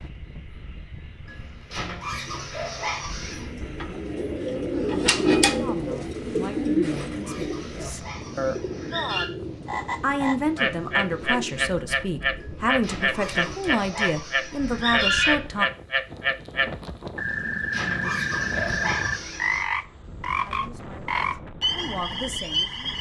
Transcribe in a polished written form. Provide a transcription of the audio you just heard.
I invented them under pressure, so to speak, having to perfect the whole idea in the rather short time. I walk the same.